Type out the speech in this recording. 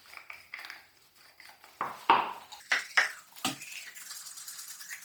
(no speech)